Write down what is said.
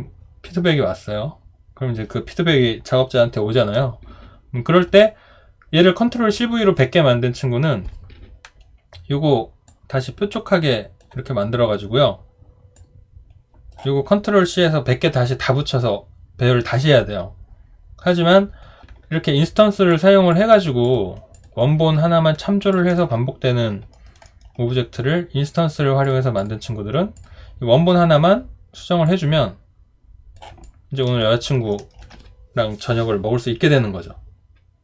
피드백이 왔어요. 그럼 이제 그 피드백이 작업자한테 오잖아요. 그럴 때 얘를 컨트롤 CV로 100개 만든 친구는 요거 다시 뾰족하게 이렇게 만들어 가지고요, 요거 컨트롤 C에서 100개 다시 다 붙여서 배열을 다시 해야 돼요. 하지만 이렇게 인스턴스를 사용을 해 가지고 원본 하나만 참조를 해서 반복되는 오브젝트를 인스턴스를 활용해서 만든 친구들은 원본 하나만 수정을 해주면 이제 오늘 여자친구랑 저녁을 먹을 수 있게 되는 거죠.